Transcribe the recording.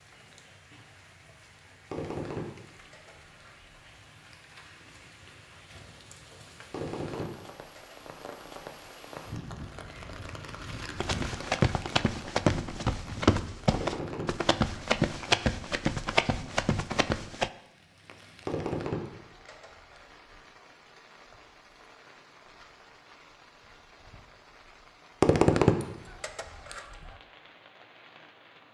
(no speech)